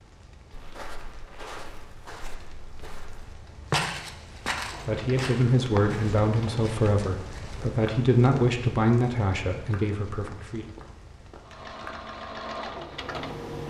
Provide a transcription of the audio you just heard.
That he had given his word and bound himself forever, but that he did not wish to bind Natasha and gave her perfect freedom.